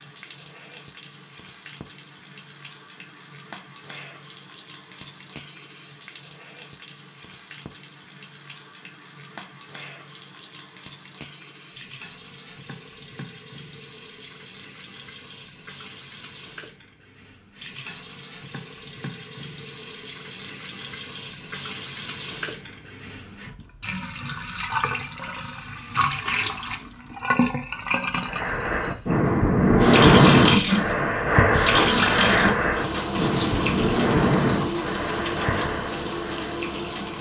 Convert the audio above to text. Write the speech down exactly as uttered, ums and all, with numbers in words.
(no speech)